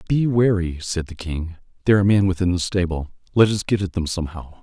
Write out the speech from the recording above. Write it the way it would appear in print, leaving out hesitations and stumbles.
"Be wary," said the king. "There are men within the stable. Let us get at them somehow."